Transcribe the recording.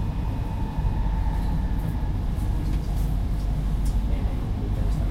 (no speech)